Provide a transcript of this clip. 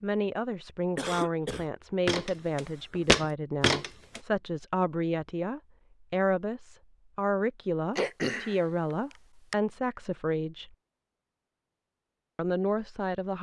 Many other spring-flowering plants may with advantage be divided now, such as Aubrietia, Arabis, Auricula, Tiarella, and Saxifrage. On the north side of the